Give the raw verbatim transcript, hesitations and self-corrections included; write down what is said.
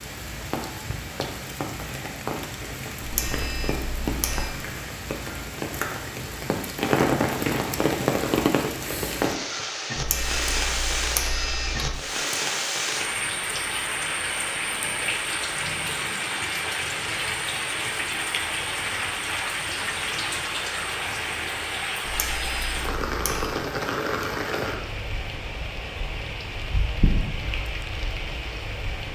(no speech)